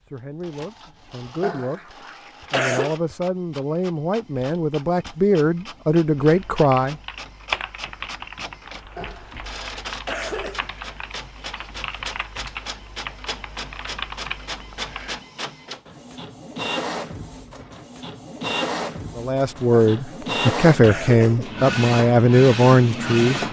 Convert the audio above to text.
Sir Henry looked, and Good looked, and then all of a sudden the lame white man with a black beard uttered a great cry. The last word, a kefir came up my avenue of orange trees.